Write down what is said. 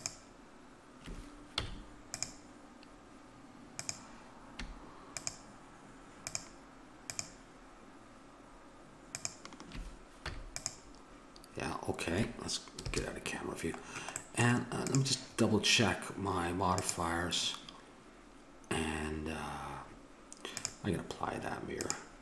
Yeah, okay, let's get out of camera view. And let me just double check my modifiers. And I can apply that mirror.